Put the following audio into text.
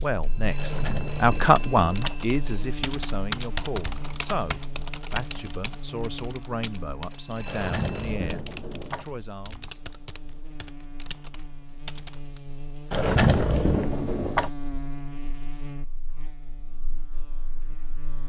Well, next, our cut 1 is as if you were sowing your corn. So, Bathsheba saw a sort of rainbow upside down in the air. Troy's arms.